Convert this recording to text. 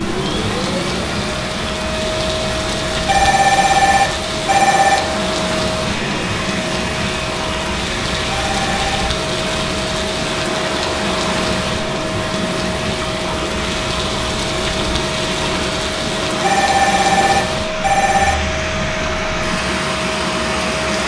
(no speech)